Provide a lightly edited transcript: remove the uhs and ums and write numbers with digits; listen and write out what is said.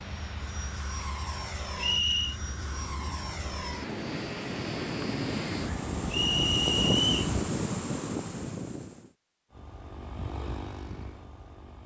(no speech)